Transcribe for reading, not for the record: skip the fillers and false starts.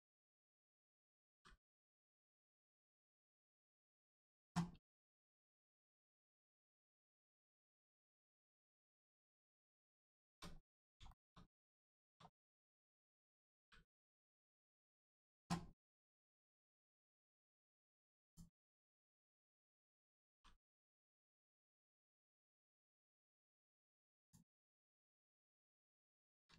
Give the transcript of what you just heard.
(no speech)